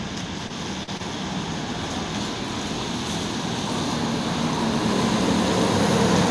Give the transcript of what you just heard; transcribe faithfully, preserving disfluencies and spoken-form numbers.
(no speech)